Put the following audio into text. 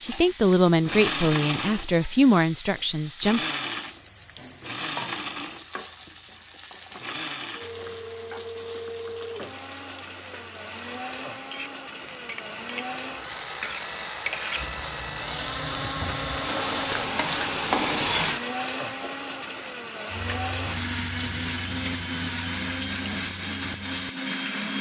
She thanked the little men gratefully, and after a few more instructions, jumped.